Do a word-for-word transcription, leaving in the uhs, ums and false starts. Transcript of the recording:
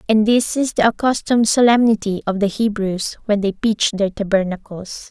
And this is the accustomed solemnity of the Hebrews when they pitched their tabernacles.